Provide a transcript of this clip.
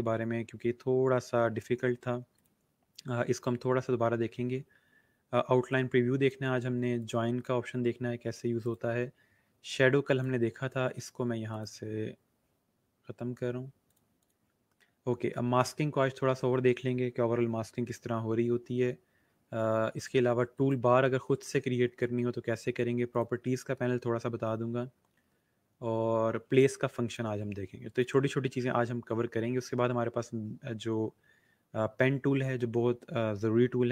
बारे में, क्योंकि थोड़ा सा डिफ़िकल्ट था। इसको हम थोड़ा सा दोबारा देखेंगे। आउटलाइन प्रीव्यू देखना है आज हमने, जॉइन का ऑप्शन देखना है कैसे यूज़ होता है, शेडो कल हमने देखा था, इसको मैं यहाँ से ख़त्म कर रहा हूँ। ओके, अब मास्किंग को आज थोड़ा सा और देख लेंगे कि ओवरऑल मास्किंग किस तरह हो रही होती है। इसके अलावा टूल बार अगर ख़ुद से क्रिएट करनी हो तो कैसे करेंगे, प्रॉपर्टीज़ का पैनल थोड़ा सा बता दूंगा, और प्लेस का फंक्शन आज हम देखेंगे। तो ये छोटी छोटी चीज़ें आज हम कवर करेंगे। उसके बाद हमारे पास जो पेन टूल है, जो बहुत ज़रूरी टूल है,